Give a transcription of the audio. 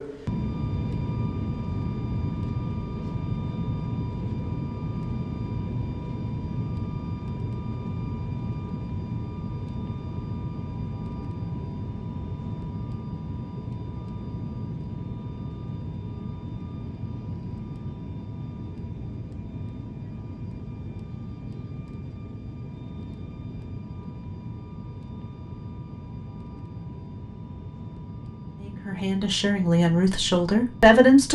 Her hand assuringly on Ruth's shoulder. Evidence